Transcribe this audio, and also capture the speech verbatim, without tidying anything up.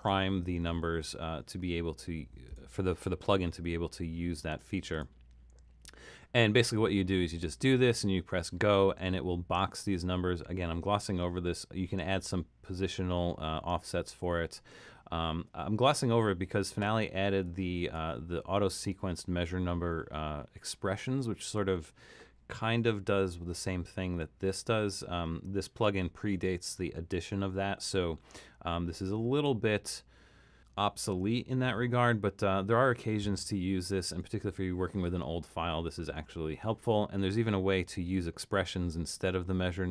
prime the numbers uh, to be able to, for the, for the plugin to be able to use that feature. And basically what you do is you just do this and you press go and it will box these numbers. Again, I'm glossing over this. You can add some positional uh, offsets for it. Um, I'm glossing over it because Finale added the, uh, the auto-sequenced measure number uh, expressions, which sort of kind of does the same thing that this does. Um, this plugin predates the addition of that, so um, this is a little bit obsolete in that regard, but uh, there are occasions to use this, and particularly if you're working with an old file, this is actually helpful. And there's even a way to use expressions instead of the measure